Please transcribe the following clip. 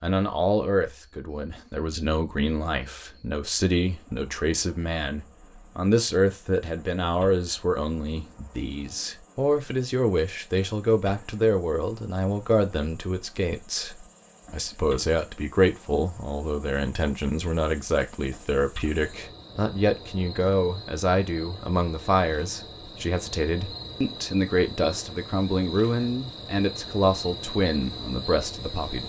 And on all earth, Goodwood, there was no green life, no city, no trace of man. On this earth that had been ours were only these. Or if it is your wish, they shall go back to their world, and I will guard them to its gates." I suppose I ought to be grateful, although their intentions were not exactly therapeutic. "Not yet can you go, as I do, among the fires." She hesitated. In the great dust of the crumbling ruin, and its colossal twin on the breast of the poppied